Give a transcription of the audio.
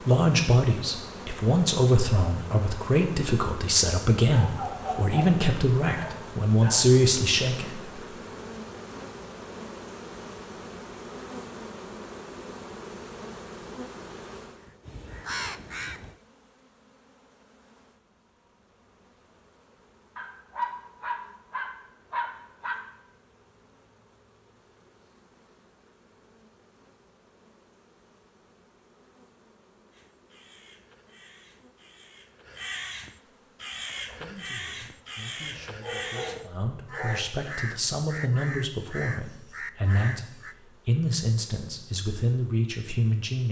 Large bodies, if once overthrown, are with great difficulty set up again, or even kept erect when once seriously shaken. Making sure that he is found with respect to the sum of the numbers before him, and that, in this instance, is within the reach of human genius.